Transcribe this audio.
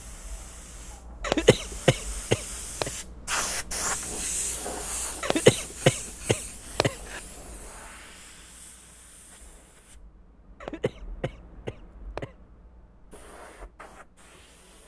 (no speech)